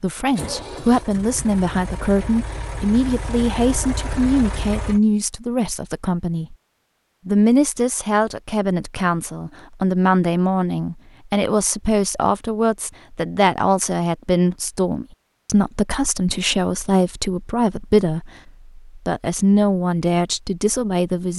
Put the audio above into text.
The French, who had been listening behind the curtain, immediately hastened to communicate the news to the rest of the company. The ministers held a cabinet council on the Monday morning, and it was supposed afterwards that also had been stormy. It's not the custom to show a slave to a private bidder, but as no one dared to disobey the vizier,